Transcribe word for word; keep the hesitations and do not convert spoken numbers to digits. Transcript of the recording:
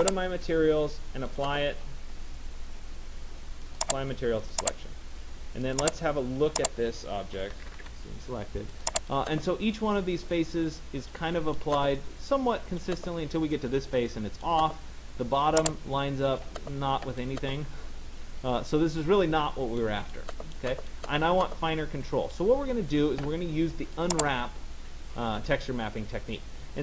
Go to my materials and apply it. Apply material to selection. And then let's have a look at this object. Selected. Uh, and so each one of these faces is kind of applied somewhat consistently until we get to this face and it's off. The bottom lines up not with anything. Uh, so this is really not what we were after. Okay? And I want finer control. So what we're going to do is we're going to use the unwrap uh, texture mapping technique.